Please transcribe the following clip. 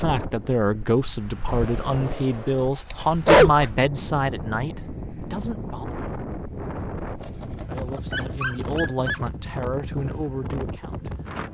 fact that there are ghosts of departed unpaid bills haunting my bedside at night doesn't bother me. I ellipse that in the old Lifeline terror to an overdue account.